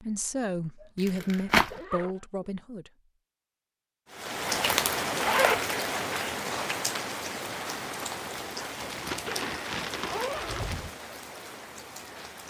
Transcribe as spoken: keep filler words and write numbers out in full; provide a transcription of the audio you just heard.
And so, you have met bold Robin Hood.